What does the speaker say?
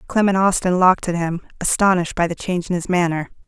Clement Austin looked at him, astonished by the change in his manner.